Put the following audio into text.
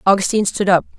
Augustine stood up.